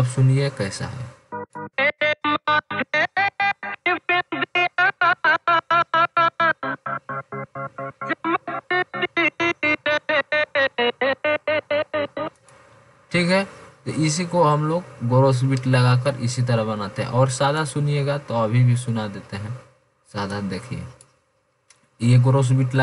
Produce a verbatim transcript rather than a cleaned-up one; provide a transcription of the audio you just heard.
सुनिए कैसा है। ठीक है, तो इसी को हम लोग ग्रोस बीट लगाकर इसी तरह बनाते हैं। और सादा सुनिएगा तो अभी भी सुना देते हैं सादा। देखिए ये ग्रोस बीट